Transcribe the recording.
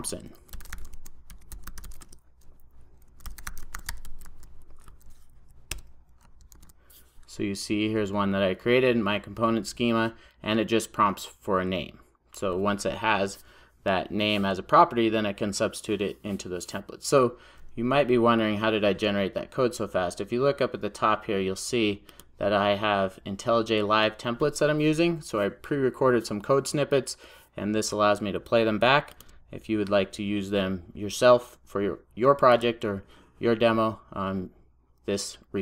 Thompson. So you see here's one that I created in my component schema, and it just prompts for a name. So once it has that name as a property, then I can substitute it into those templates. So you might be wondering, how did I generate that code so fast? If you look up at the top here, you'll see that I have IntelliJ Live templates that I'm using. So I pre-recorded some code snippets, and this allows me to play them back. If you would like to use them yourself for your project or your demo, this